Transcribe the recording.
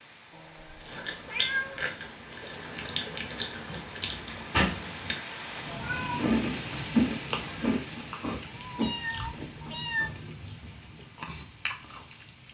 (no speech)